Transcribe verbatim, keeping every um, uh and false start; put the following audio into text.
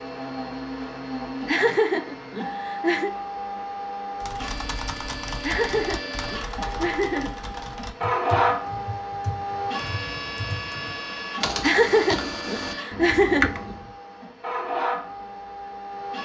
(no speech)